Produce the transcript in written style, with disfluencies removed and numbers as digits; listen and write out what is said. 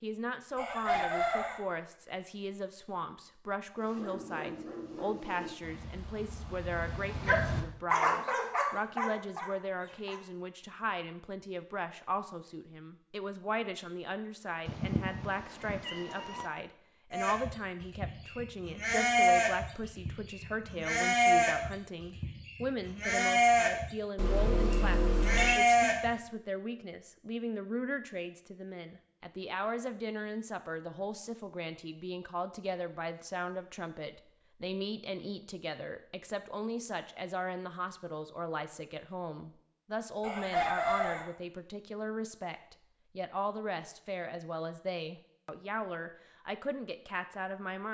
He is not so fond of the thick forests as he is of swamps, brush-grown hillsides, old pastures, and places where there are great masses of briars. Rocky ledges where there are caves in which to hide and plenty of brush also suit him. It was whitish on the underside and had black stripes on the upper side, and all the time he kept twitching it just the way Black Pussy twitches her tail when she is out hunting. Women, for the most part, deal in wool and flax, which suit best with their weakness, leaving the ruder trades to the men. At the hours of dinner and supper, the whole Syphograntine being called together by the sound of trumpet, they meet and eat together, except only such as are in the hospitals or lie sick at home. Thus old men are honored with a particular respect, yet all the rest fare as well as they. Yowler, I couldn't get cats out of my mind.